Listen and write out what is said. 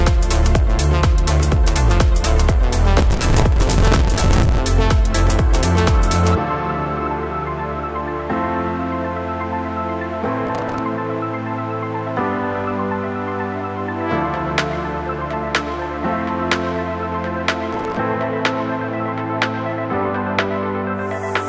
(no speech)